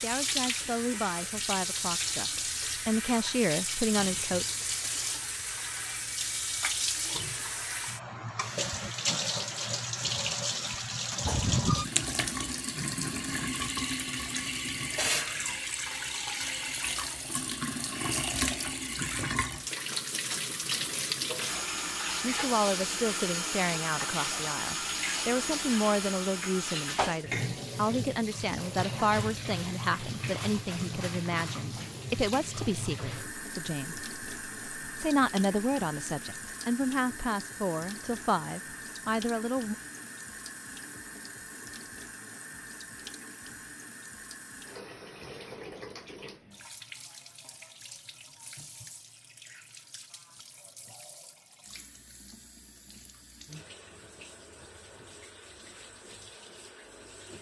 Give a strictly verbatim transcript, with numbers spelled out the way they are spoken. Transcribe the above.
Garrett drives slowly by till five o'clock struck, and the cashier, putting on his coat, Mister Waller was still sitting staring out across the aisle. There was something more than a little gruesome in the sight of him. All he could understand was that a far worse thing had happened than anything he could have imagined. If it was to be secret, said Jane, say not another word on the subject. And from half past four till five, either a little...